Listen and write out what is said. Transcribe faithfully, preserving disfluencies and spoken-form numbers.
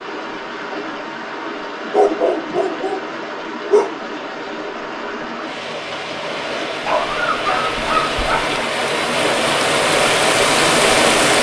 (no speech)